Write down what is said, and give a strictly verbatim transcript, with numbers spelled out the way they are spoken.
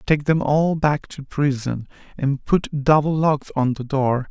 take them all back to prison, and put double locks on the door,